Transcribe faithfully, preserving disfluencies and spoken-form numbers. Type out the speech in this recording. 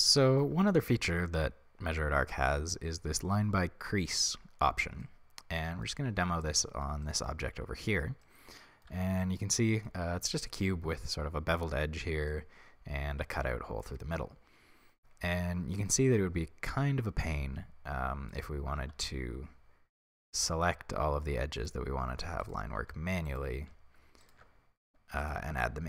So one other feature that MeasureItArc has is this line by crease option, and we're just going to demo this on this object over here. And you can see uh, it's just a cube with sort of a beveled edge here and a cutout hole through the middle. And you can see that it would be kind of a pain um, if we wanted to select all of the edges that we wanted to have line work manually uh, and add them